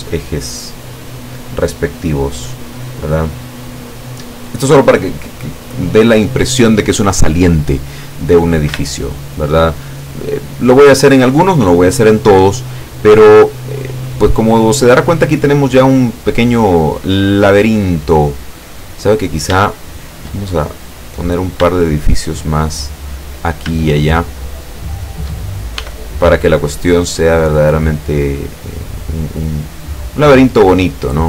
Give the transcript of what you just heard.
ejes respectivos, ¿verdad? Esto solo para que dé la impresión de que es una saliente de un edificio, ¿verdad? Lo voy a hacer en algunos, no lo voy a hacer en todos, pero pues como se dará cuenta, aquí tenemos ya un pequeño laberinto. Sabe que quizá vamos a poner un par de edificios más aquí y allá para que la cuestión sea verdaderamente un laberinto bonito, ¿no?